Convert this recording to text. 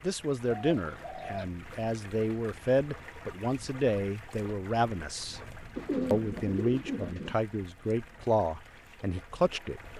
This was their dinner, and as they were fed but once a day, they were ravenous. Within reach of the tiger's great claw, and he clutched it